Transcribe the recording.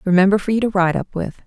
remember for you to ride up with.